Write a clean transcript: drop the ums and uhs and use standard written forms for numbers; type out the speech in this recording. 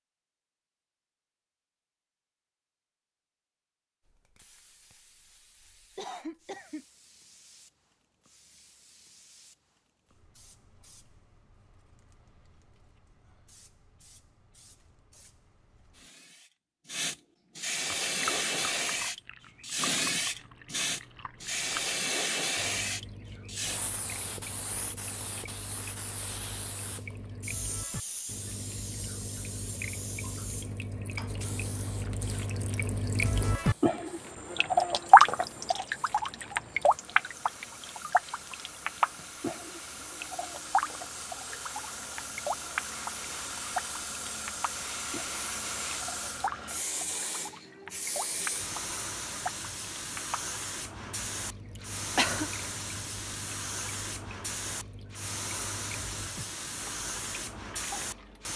(no speech)